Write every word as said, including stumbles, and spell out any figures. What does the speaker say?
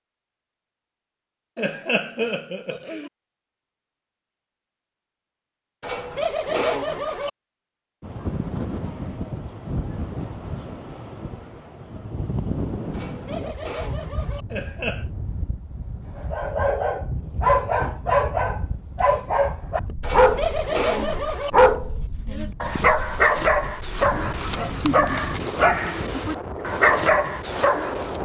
(no speech)